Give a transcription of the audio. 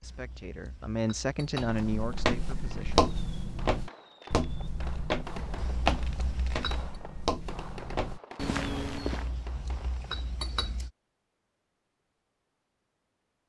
Spectator, a man second to none in New York State for position.